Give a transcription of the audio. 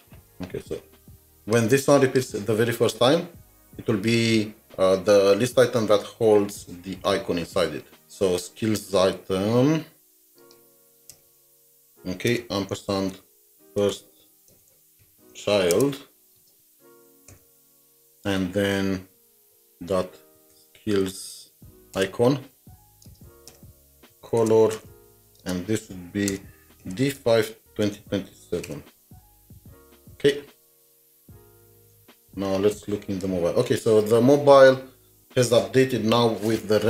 Okay, so when this one repeats the very first time, it will be the list item that holds the icon inside it. So skills item, okay, ampersand first child, and then dot skills icon color, and this would be D5 2027. Okay, now let's look in the mobile. Okay, so the mobile has updated now with the